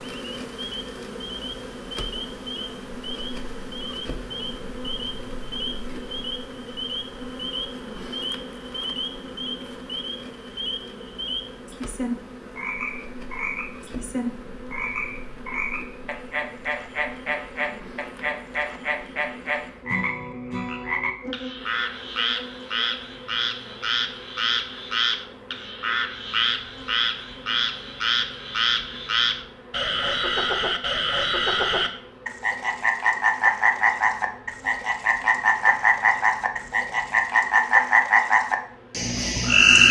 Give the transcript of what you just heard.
Listen. Listen.